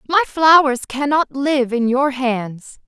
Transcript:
My flowers cannot live in your hands.